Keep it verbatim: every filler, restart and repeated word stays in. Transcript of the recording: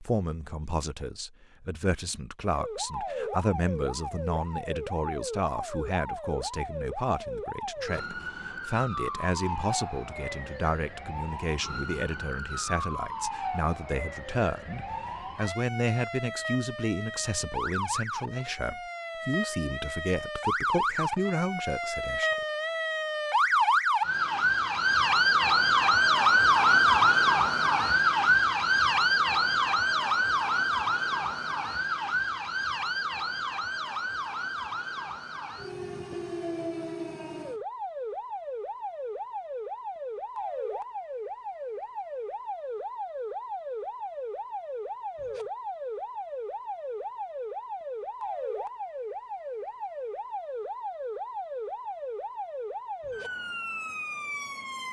foreman compositors, advertisement clerks, and other members of the non-editorial staff, who had, of course, taken no part in the great trek, found it as impossible to get into direct communication with the editor and his satellites, now that they had returned, as when they had been excusably inaccessible in Central Asia. "You seem to forget that the cook has neuralgia," said Ashley.